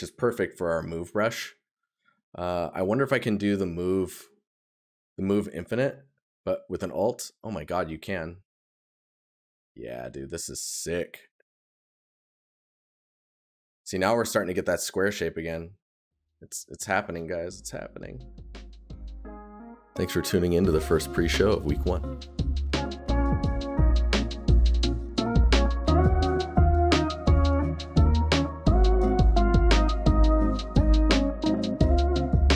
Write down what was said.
which is perfect for our move brush. I wonder if I can do the move infinite, but with an alt. Oh my god, you can. Yeah, dude, this is sick. See, now we're starting to get that square shape again. It's happening, guys. It's happening. Thanks for tuning in to the first pre-show of week 1.